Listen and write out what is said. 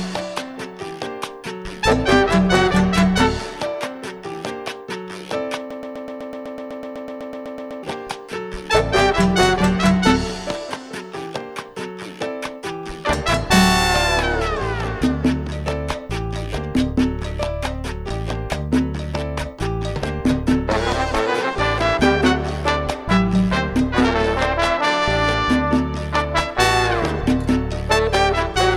(no speech)